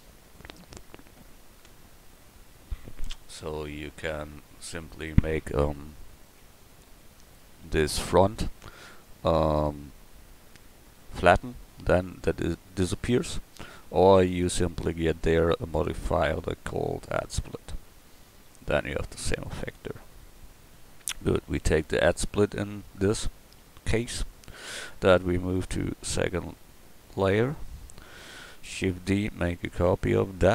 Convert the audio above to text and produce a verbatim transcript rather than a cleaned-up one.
So you can simply make um, this front um, flatten, then that is disappears, or you simply get there a modifier called add split. Then you have the same effect there. Good. We take the add split in this case. That we move to second layer. Shift D, make a copy of that.